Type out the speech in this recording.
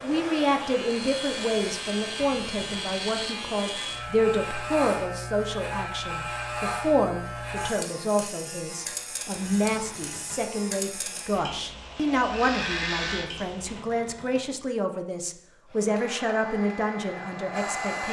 We reacted in different ways from the form taken by what he called their deplorable social action. The form, the term was also his, of nasty, second-rate gush. Not one of you, my dear friends, who glanced graciously over this was ever shut up in a dungeon under expectation.